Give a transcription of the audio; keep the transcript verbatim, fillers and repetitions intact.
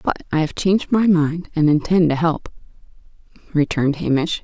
But I have changed my mind and intend to help," returned Hamish,